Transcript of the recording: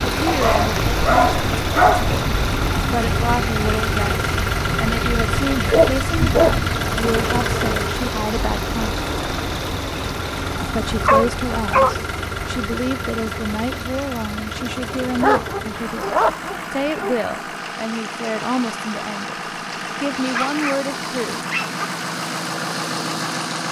But it brought her little rest, and if you had seen her facing the bed, you would have said she had a bad conscience. But she closed her eyes. She believed that as the night wore on, she should hear a knock at her door. Say it will, and he flared almost into anger. Give me one word of truth.